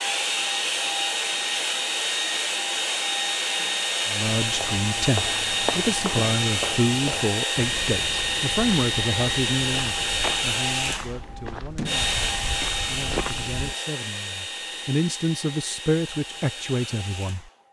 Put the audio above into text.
Large green tent with a supply of food for 8 days. The framework of the hut is nearly out. The hands work till 1 a.m. The work began at 7 a.m. An instance of the spirit which actuates everyone.